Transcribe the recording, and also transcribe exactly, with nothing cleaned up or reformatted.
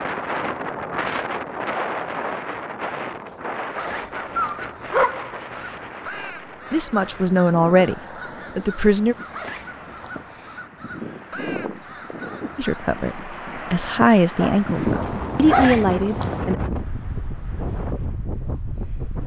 This much was known already, that the prisoner covered as high as the ankle bone. Immediately alighted and